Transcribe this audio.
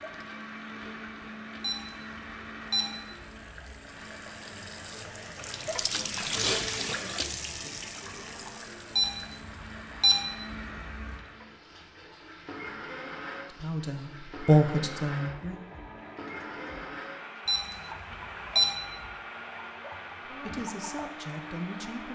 Louder. Forward down. It is a subject on which you